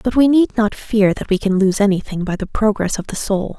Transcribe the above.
But we need not fear that we can lose anything by the progress of the soul.